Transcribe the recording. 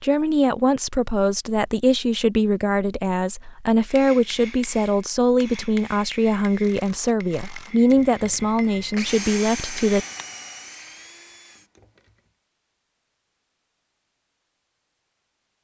Germany at once proposed that the issue should be regarded as an affair which should be settled solely between Austria-Hungary and Serbia, meaning that the small nation should be left to the